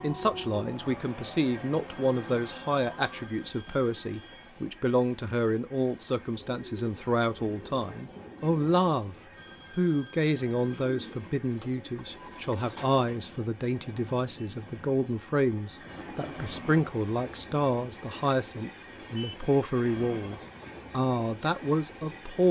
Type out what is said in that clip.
In such lines we can perceive not one of those higher attributes of poesy which belong to her in all circumstances and throughout all time. O love, who, gazing on those forbidden beauties, shall have eyes for the dainty devices of the golden frames that besprinkled like stars the hyacinth and the porphyry walls. Ah, that was appalling.